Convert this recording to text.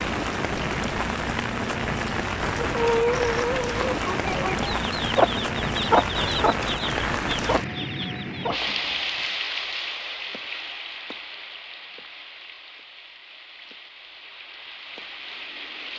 (no speech)